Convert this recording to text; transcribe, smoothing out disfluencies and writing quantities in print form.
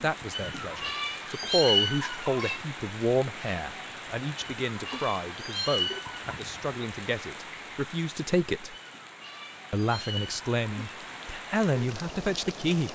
That was their pleasure, to quarrel who should hold a heap of warm hair, and each begin to cry because both, after struggling to get it, refused to take it. Laughing and exclaiming, "Ellen, you'll have to fetch the key.